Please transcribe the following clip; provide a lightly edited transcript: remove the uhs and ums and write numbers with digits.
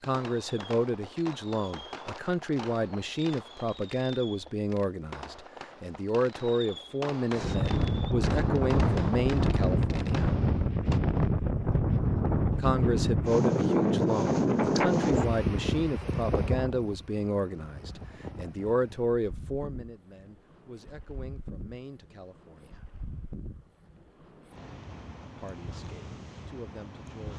Congress had voted a huge loan. A countrywide machine of propaganda was being organized, and the oratory of 4 Minutemen was echoing from Maine to California. Congress had voted a huge loan. A countrywide machine of propaganda was being organized, and the oratory of 4 Minutemen was echoing from Maine to California. Party escaped, 2 of them to Georgia.